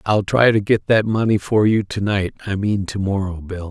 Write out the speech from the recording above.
I'll try to get that money for you tonight. I mean tomorrow, Bill.